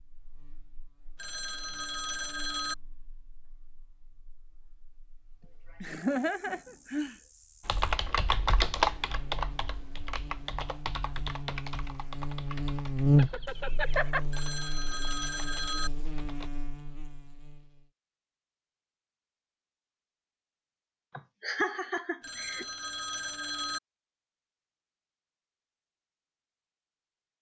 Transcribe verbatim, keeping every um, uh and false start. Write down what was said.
(no speech)